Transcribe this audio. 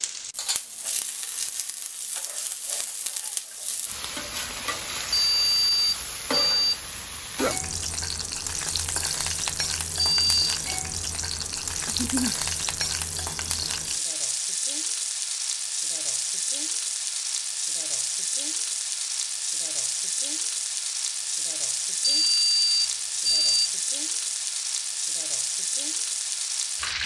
(no speech)